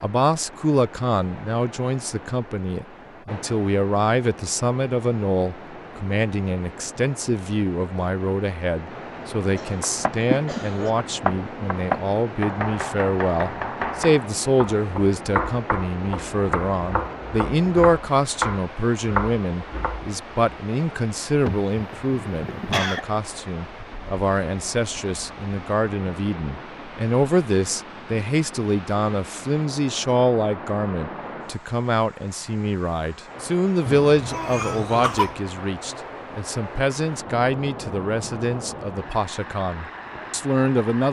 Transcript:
Abbas Kula Khan now joins the company until we arrive at the summit of a knoll commanding an extensive view of my road ahead, so they can stand and watch me when they all bid me farewell, save the soldier who is to accompany me further on. The indoor costume of Persian women is but an inconsiderable improvement upon the costume of our ancestress in the Garden of Eden, and over this they hastily don a flimsy shawl-like garment to come out and see me ride. Soon the village of Ovajik is reached, and some peasants guide me to the residence of the Pasha Khan. Learned of another